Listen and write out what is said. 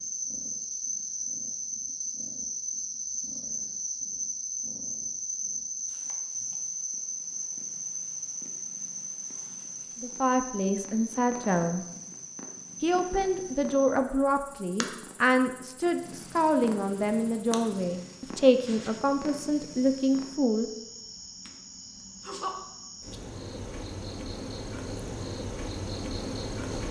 The fireplace and sat down. He opened the door abruptly and stood scowling on them in the doorway, taking a complacent-looking fool.